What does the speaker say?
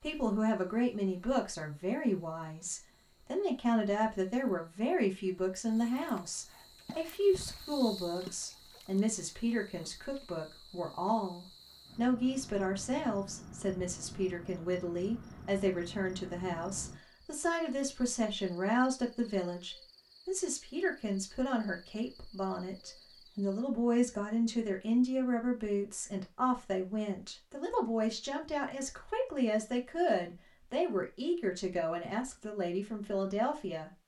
People who have a great many books are very wise. Then they counted up that there were very few books in the house. A few school books and Mrs. Peterkin's cookbook were all. "No geese but ourselves," said Mrs. Peterkin wittily, as they returned to the house. The sight of this procession roused up the village. Mrs. Peterkins put on her cape bonnet, and the little boys got into their India rubber boots, and off they went. The little boys jumped out as quickly as they could. They were eager to go and ask the lady from Philadelphia